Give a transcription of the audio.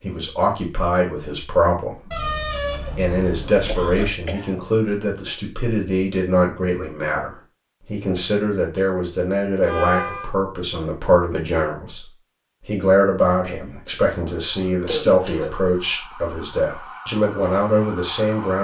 He was occupied with his problem, and in his desperation he concluded that the stupidity did not greatly matter. He considered that there was denoted a lack of purpose on the part of the generals. He glared about him, expecting to see the stealthy approach of his death. The regiment went out over the same ground